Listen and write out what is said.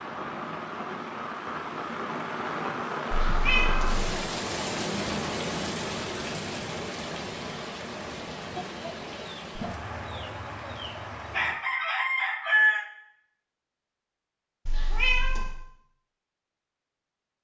(no speech)